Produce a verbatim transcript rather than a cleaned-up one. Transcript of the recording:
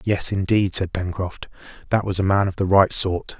"Yes, indeed," said Pencroft, "that was a man of the right sort.